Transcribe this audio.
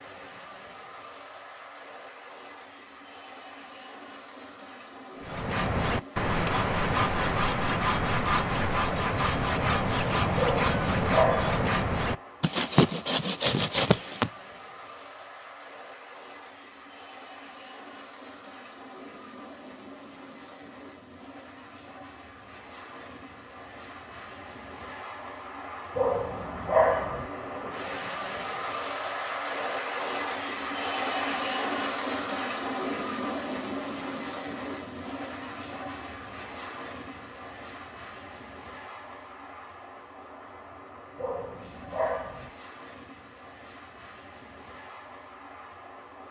(no speech)